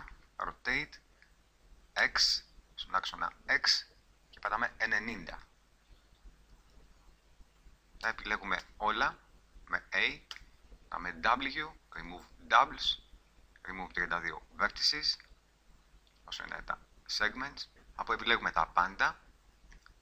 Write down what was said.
rotate X, στον άξονα X και πατάμε 90. Θα επιλέγουμε όλα με A, με W, remove doubles, remove 32 vertices, όσο είναι τα segments. Από επιλέγουμε τα πάντα,